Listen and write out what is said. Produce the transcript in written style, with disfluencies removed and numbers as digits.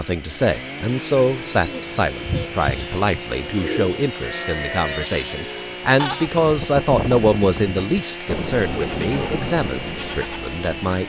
nothing to say, and so sat silent, trying politely to show interest in the conversation, and, because I thought no one was in the least concerned with me, examined Strickland at my